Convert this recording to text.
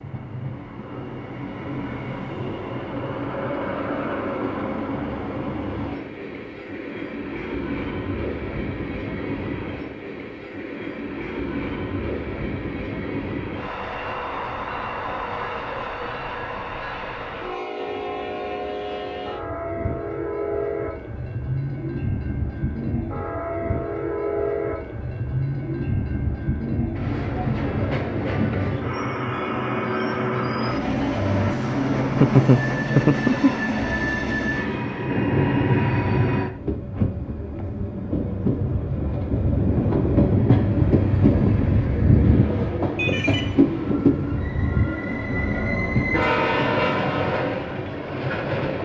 (no speech)